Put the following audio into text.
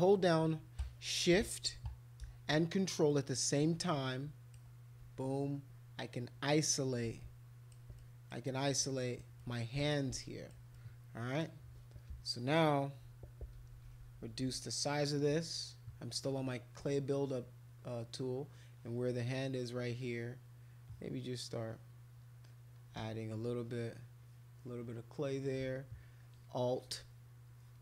hold down Shift and Control at the same time, boom, I can isolate. I can isolate my hands here. All right. So now, reduce the size of this. I'm still on my clay buildup tool, and where the hand is right here, maybe just start adding a little bit of clay there. Alt